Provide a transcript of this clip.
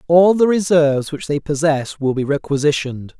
all the reserves which they possess will be requisitioned.